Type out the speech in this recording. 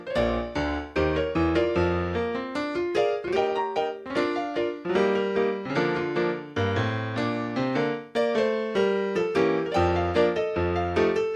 (no speech)